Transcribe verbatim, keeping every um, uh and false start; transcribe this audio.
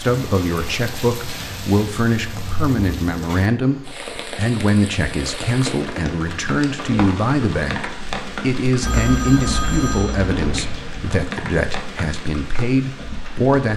stub of your checkbook will furnish a permanent memorandum, and when the check is canceled and returned to you by the bank, it is an indisputable evidence that the debt has been paid or that